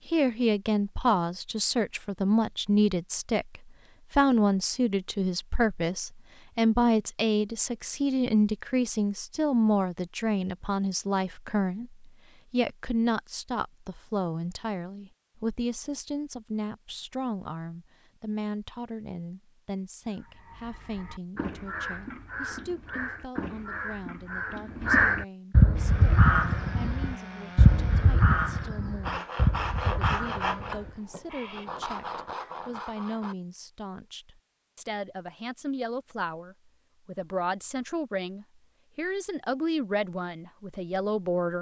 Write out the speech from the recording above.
Here he again paused to search for the much needed stick, found one suited to his purpose, and by its aid succeeded in decreasing still more the drain upon his life current, yet could not stop the flow entirely. With the assistance of Nap's strong arm the man tottered in, then sank, half fainting, into a chair. He stooped and felt on the ground in the darkness and rain for a stick by means of which to tighten it still more, for the bleeding, though considerably checked, was by no means staunched. Instead of a handsome yellow flower with a broad central ring, here is an ugly red one with a yellow border.